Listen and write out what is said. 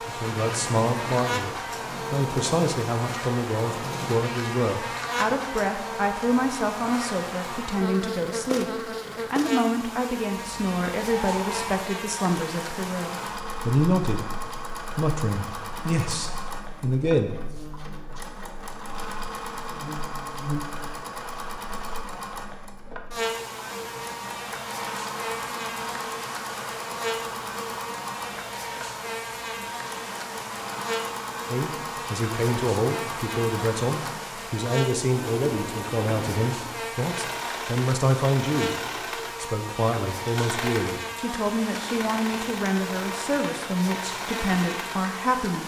All blood smiled quietly, knowing precisely how much Commonwealth was worth. Out of breath, I threw myself on a sofa, pretending to go to sleep. And the moment I began to snore, everybody respected the slumbers of Thoreau. Then he nodded, muttering, "Yes," and again. As he came to a halt before the Breton, whose anger seemed already to have gone out of him, "What? When must I find you?" Spoke quietly, almost wearily. She told me that she wanted me to render her a service from which depended our happiness.